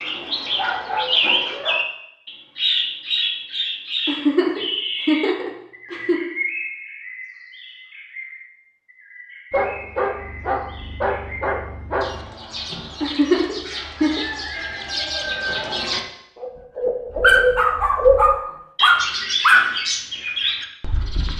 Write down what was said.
(no speech)